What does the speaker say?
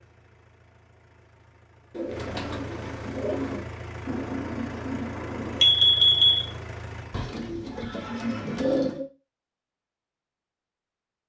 (no speech)